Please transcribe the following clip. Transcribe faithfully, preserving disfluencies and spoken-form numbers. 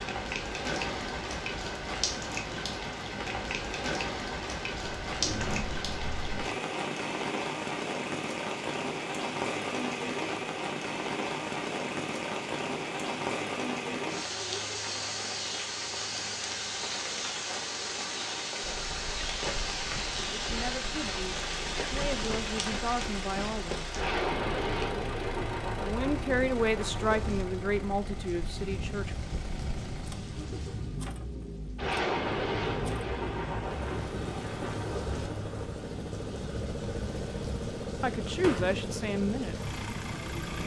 We've been talking by all the wind carried away the striking of the great multitude of city church. If I could choose, I should say a minute.